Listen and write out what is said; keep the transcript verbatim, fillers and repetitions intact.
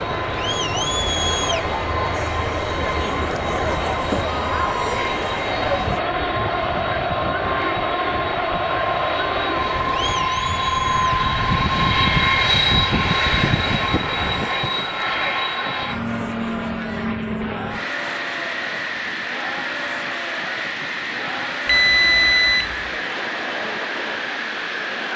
(no speech)